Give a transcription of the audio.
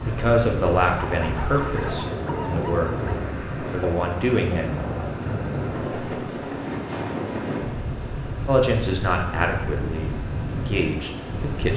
Because of the lack of any purpose in the work for the one doing it, intelligence is not adequately engaged with kitchen